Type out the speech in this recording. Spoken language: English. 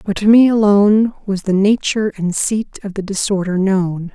But to me alone was the nature and seat of the disorder known.